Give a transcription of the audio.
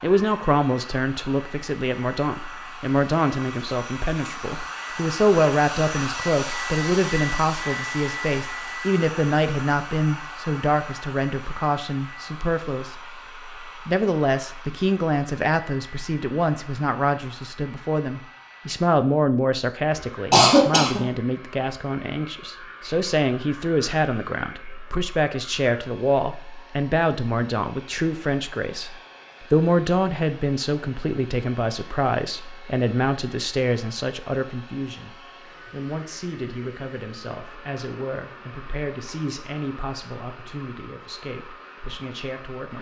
It was now Cromwell's turn to look fixedly at Mordaunt, and Mordaunt to make himself impenetrable. He was so well wrapped up in his cloak that it would have been impossible to see his face, even if the night had not been so dark as to render precaution superfluous. Nevertheless, the keen glance of Athos perceived at once it was not Rogers who stood before them. He smiled more and more sarcastically, and the smile began to make the Gascon anxious. So saying, he threw his hat on the ground, pushed back his chair to the wall, and bowed to Mordaunt with true French grace. Though Mordaunt had been so completely taken by surprise, and had mounted the stairs in such utter confusion, when once seated he recovered himself, as it were, and prepared to seize any possible opportunity of escape, pushing a chair toward